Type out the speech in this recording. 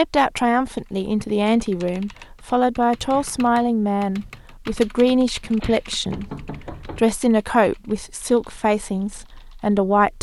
stepped out triumphantly into the ante-room, followed by a tall smiling man with a greenish complexion, dressed in a coat with silk facings and a white